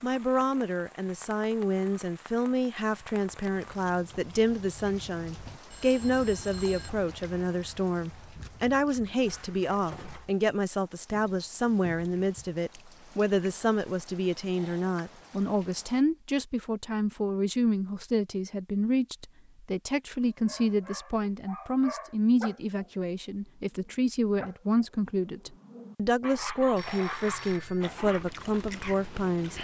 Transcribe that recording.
My barometer and the sighing winds and filmy, half-transparent clouds that dimmed the sunshine gave notice of the approach of another storm, and I was in haste to be off and get myself established somewhere in the midst of it, whether the summit was to be attained or not. On August 10, just before time for resuming hostilities had been reached, they tactfully conceded this point and promised immediate evacuation if the treaty were at once concluded. A Douglas squirrel came frisking from the foot of a clump of dwarf pines